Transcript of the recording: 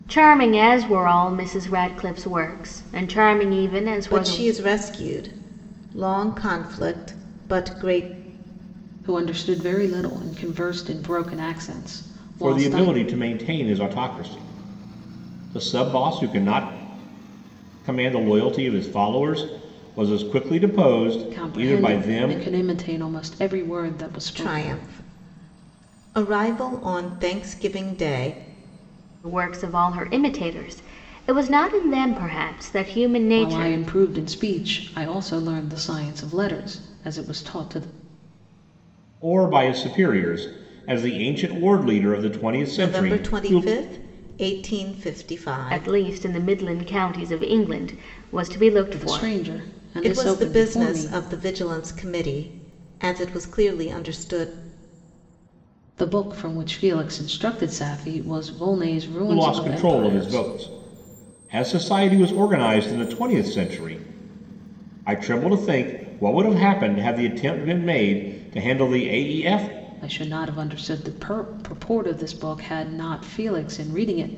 Charming as were all Mrs. Radcliffe's works, and charming even as were... But she is rescued. Long conflict, but great... Who understood very little and conversed in broken accents. For the ability to maintain his autocracy. The sub-boss who cannot command the loyalty of his followers was as quickly deposed either by them... and could imitate almost every word that was spoken. Triumph. Arrival on Thanksgiving Day. The works of all her imitators. It was not in them, perhaps, that human nature... While I improved in speech, I also learned the science of letters, as it was taught to them. Or by his superiors, as the ancient ward leader of the 20th century... November 25th, 1855. At least in the Midland counties of England, was to be looked for. The stranger. And it was the business of the Vigilance Committee, as it was clearly understood. The book from which Felix instructed Safie was Volney's Ruins of Empires. Who lost control of his votes. As society was organized in the 20th century, I tremble to think what would have happened had the attempt been made to handle the AEF. I should not have understood the purport of this book had not Felix, in reading it,